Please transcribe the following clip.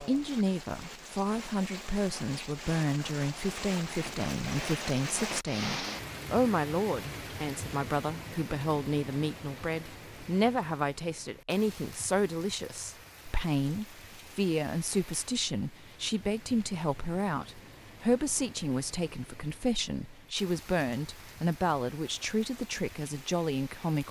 In Geneva, 500 persons were burned during 1515 and 1516. "Oh, my lord," answered my brother, who beheld neither meat nor bread, "never have I tasted anything so delicious." Pain, fear, and superstition, she begged him to help her out. Her beseeching was taken for confession, she was burned, and a ballad which treated the trick as a jolly and comic